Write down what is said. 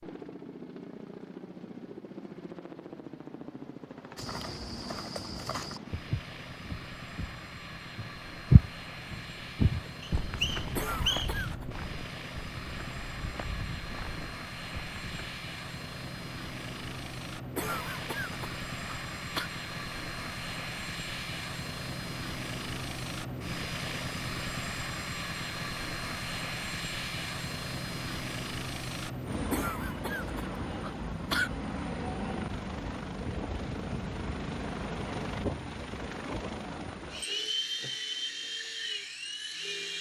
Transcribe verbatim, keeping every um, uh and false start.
(no speech)